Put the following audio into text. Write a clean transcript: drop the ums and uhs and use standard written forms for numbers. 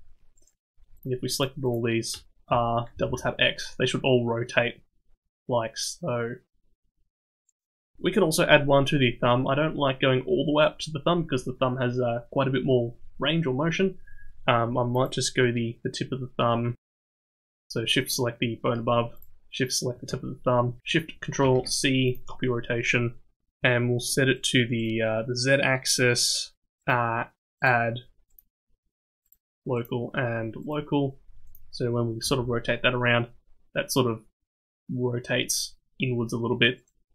And if we selected all these double tap X, they should all rotate like so. We can also add one to the thumb. I don't like going all the way up to the thumb because the thumb has quite a bit more range or motion. I might just go the tip of the thumb. So shift select the bone above, shift select the tip of the thumb, shift control C, copy rotation, and we'll set it to the Z axis, add local and local. So when we sort of rotate that around, that sort of rotates inwards a little bit.